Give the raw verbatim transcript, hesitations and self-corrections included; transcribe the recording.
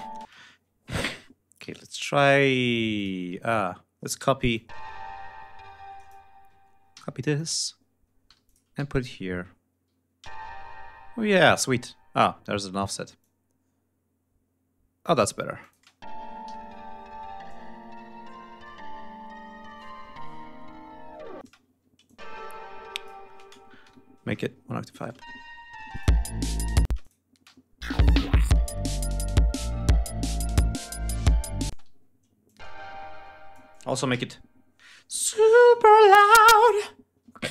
Okay, let's try... Ah, let's copy... Copy this. And put it here. Oh yeah, sweet. Ah, there's an offset. Oh, that's better. Make it one ninety-five. Also make it super loud.